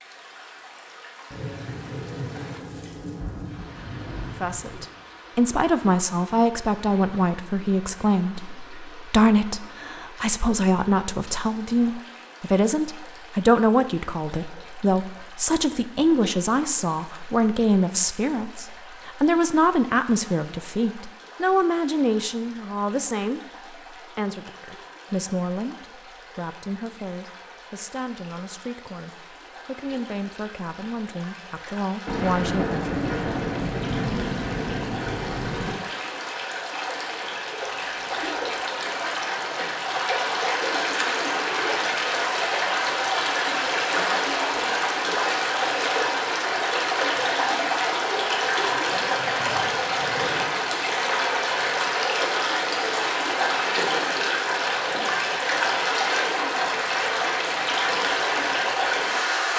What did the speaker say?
Facet. In spite of myself, I expect I went white, for he exclaimed, "Darn it! I suppose I ought not to have told you. If it isn't, I don't know what you'd called it, though such of the English as I saw were in gay enough spirits, and there was not an atmosphere of defeat. No imagination, all the same," answered the girl. Miss Moreland, wrapped in her furs, was standing on a street corner, looking in vain for a cab and wondering, after all, why she had ventured there.